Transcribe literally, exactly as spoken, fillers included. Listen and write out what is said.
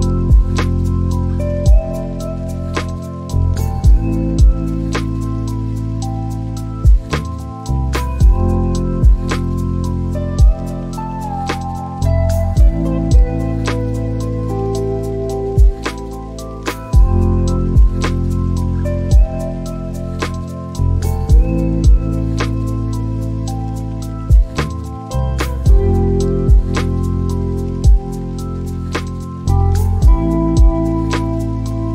(no speech)